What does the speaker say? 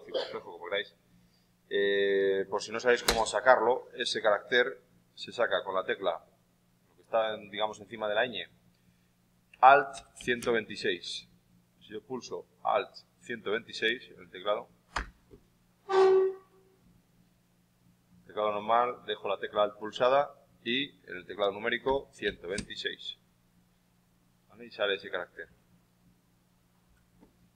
reflejo, como veáis. Por si no sabéis cómo sacarlo, ese carácter se saca con la tecla que está, digamos, encima de la ñ, Alt 126. Si yo pulso Alt 126 en el teclado normal, dejo la tecla Alt pulsada y en el teclado numérico 126. ¿Vale? Y sale ese carácter.